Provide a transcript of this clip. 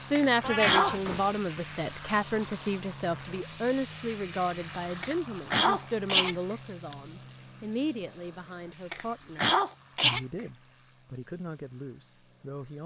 Soon after their reaching the bottom of the set, Catherine perceived herself to be earnestly regarded by a gentleman who stood among the lookers-on, immediately behind her partner. And he did, but he could not get loose, though he